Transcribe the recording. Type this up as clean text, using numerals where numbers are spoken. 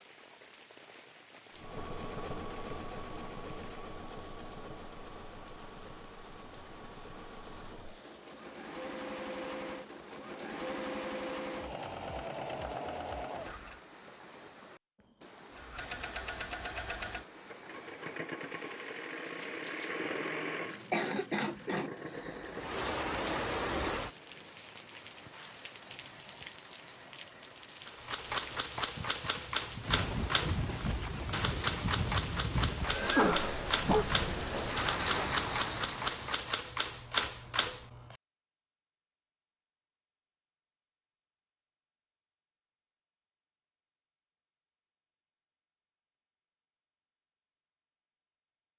(no speech)